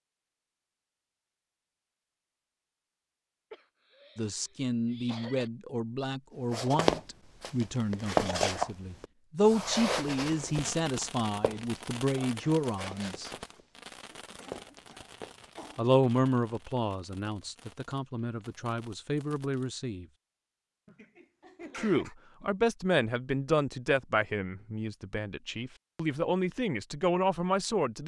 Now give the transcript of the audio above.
"The skin be red or black or white," returned Duncan evasively, "though chiefly is he satisfied with the brave Hurons." A low murmur of applause announced that the compliment of the tribe was favorably received. "True, our best men have been done to death by him," mused the bandit chief. "I believe the only thing is to go and offer my sword to